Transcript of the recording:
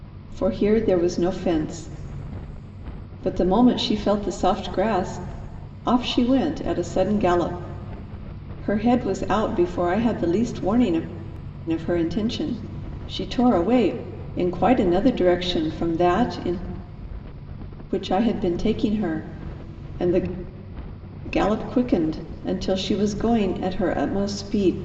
for here there was no fence. But the moment she felt the soft grass, off she went at a sudden gallop. Her head was out before I had the least warning of her intention. She tore away in quite another direction from that in which I had been taking her, and the gallop quickened until she was going at her utmost speed.